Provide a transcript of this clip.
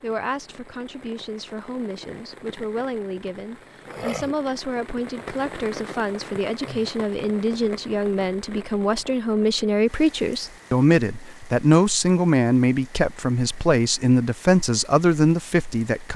They were asked for contributions for home missions, which were willingly given, and some of us were appointed collectors of funds for the education of indigent young men to become Western home missionary preachers. Omitted that no single man may be kept from his place in the defenses other than the 50 that